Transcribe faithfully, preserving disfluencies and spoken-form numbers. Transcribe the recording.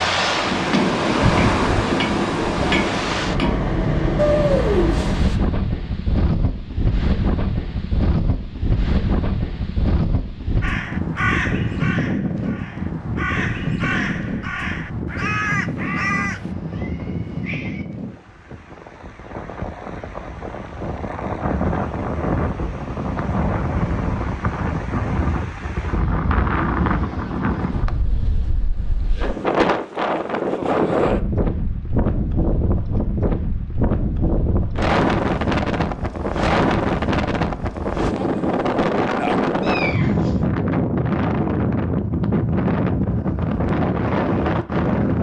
(no speech)